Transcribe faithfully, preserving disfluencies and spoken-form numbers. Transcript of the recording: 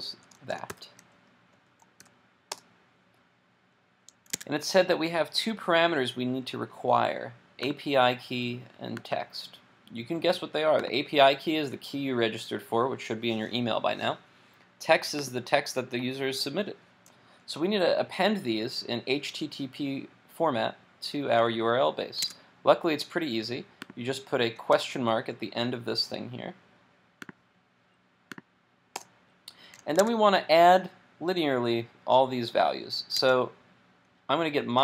that. And it said that we have two parameters we need to require, A P I key and text. You can guess what they are. The A P I key is the key you registered for, which should be in your email by now. Text is the text that the user has submitted. So we need to append these in H T T P format to our U R L base. Luckily, it's pretty easy. You just put a question mark at the end of this thing here. And then we want to add linearly all these values. So I'm going to get my